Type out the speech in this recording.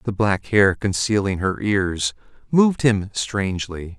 the black hair concealing her ears, moved him strangely.